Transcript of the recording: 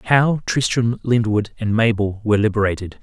How Tristram, Lyndwood and Mabel were liberated.